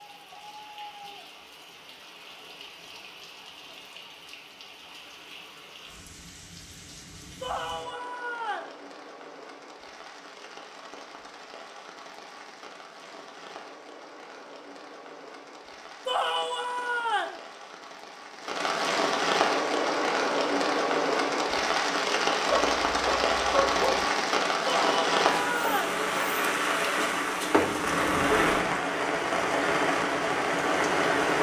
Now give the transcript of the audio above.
(no speech)